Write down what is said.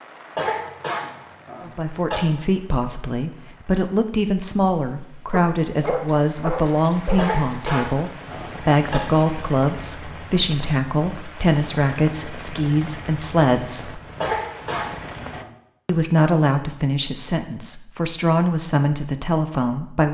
By 14 feet possibly, but it looked even smaller, crowded as it was with the long ping-pong table, bags of golf clubs, fishing tackle, tennis rackets, skis, and sleds. He was not allowed to finish his sentence, for Strawn was summoned to the telephone by